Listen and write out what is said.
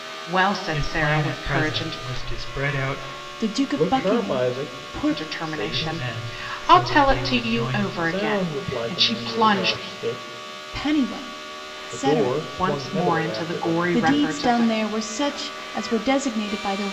Well, said Sarah with courage and was to spread out the Duke of Buckingham with determination. I'll tell it to you over again. And she plunged Pennyway, etc. once more into the gory records. The deeds down there were such as were designated by the